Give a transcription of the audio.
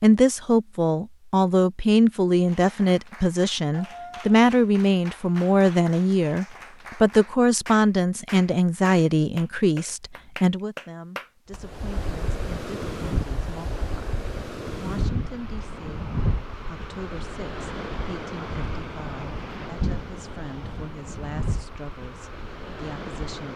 In this hopeful, although painfully indefinite position, the matter remained for more than a year, but the correspondence and anxiety increased, and with them disappointments and difficulties multiplied. Washington, D.C., October 6, 1855, met up his friend for his last struggles. The opposition